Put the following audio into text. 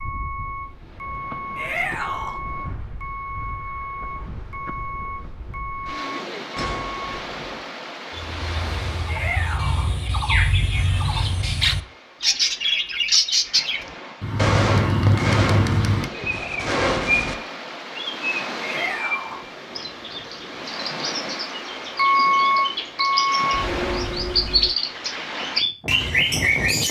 (no speech)